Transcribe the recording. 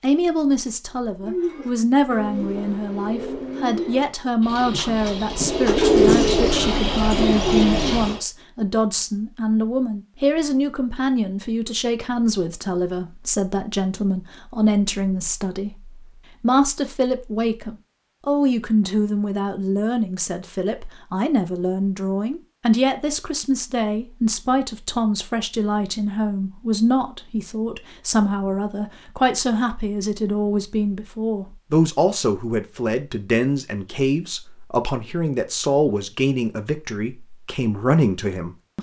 Amiable Mrs. Tulliver, who was never angry in her life, had yet her mild share of that spirit without which she could hardly have been at once a Dodson and a woman. "Here is a new companion for you to shake hands with, Tulliver," said that gentleman on entering the study. "Master Philip Wakem." "Oh, you can do them without learning," said Philip. "I never learned drawing." And yet this Christmas Day, in spite of Tom's fresh delight in home, was not, he thought, somehow or other, quite so happy as it had always been before. Those also who had fled to dens and caves, upon hearing that Saul was gaining a victory, came running to him.